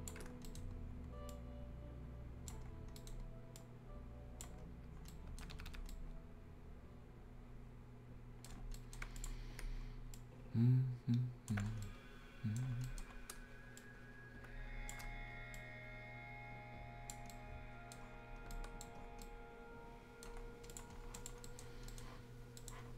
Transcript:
(no speech)